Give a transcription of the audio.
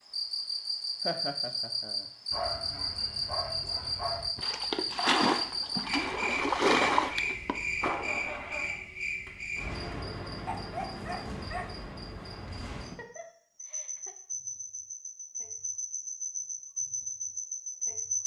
(no speech)